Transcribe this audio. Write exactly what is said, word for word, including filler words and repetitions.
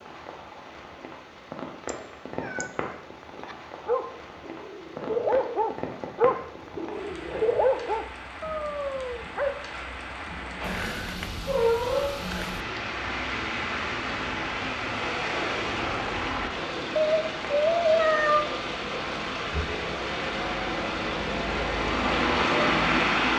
(no speech)